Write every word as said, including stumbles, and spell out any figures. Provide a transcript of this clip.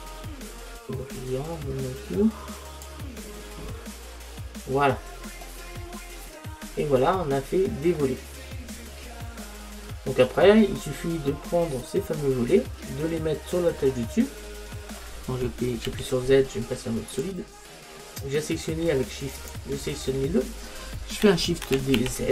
Brillant, bon coup. Voilà. Et voilà, on a fait des volets. Donc après, il suffit de prendre ces fameux volets, de les mettre sur la tâche du dessus. Quand j'appuie sur Z, je vais me passer en mode solide. J'ai sélectionné avec Shift, je sélectionne les deux. Je fais un Shift D Z.